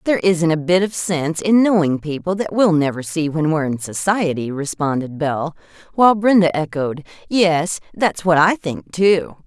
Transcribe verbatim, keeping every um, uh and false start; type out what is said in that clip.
There isn't a bit of sense in knowing people that we'll never see when we're in society, responded Belle, while Brenda echoed, Yes, that's what I think, too.